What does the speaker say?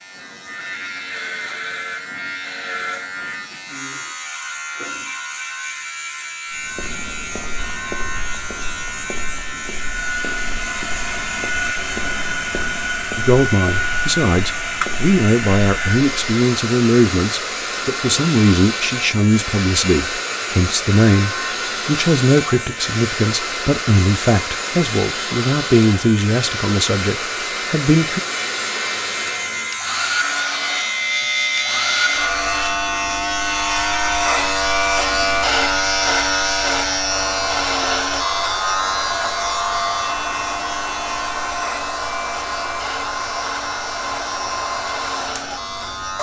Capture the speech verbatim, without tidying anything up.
Gold mine. Besides, we know by our own experience of her movements that for some reason she shuns publicity, hence the name, which has no cryptic significance but only fact. Oswald, without being enthusiastic on the subject, had been